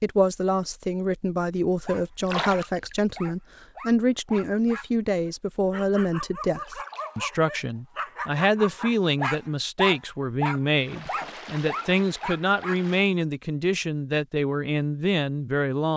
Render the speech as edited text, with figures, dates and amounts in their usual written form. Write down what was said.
It was the last thing written by the author of John Halifax, Gentleman, and reached me only a few days before her lamented death. Instruction. I had the feeling that mistakes were being made, and that things could not remain in the condition that they were in then very long.